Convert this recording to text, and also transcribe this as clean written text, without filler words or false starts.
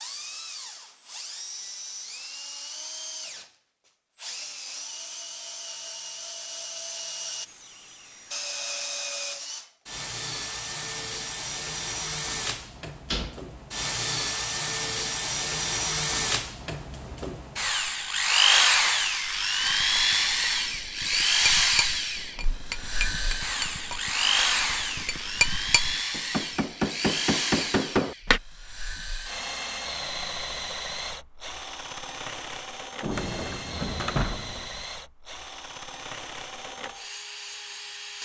(no speech)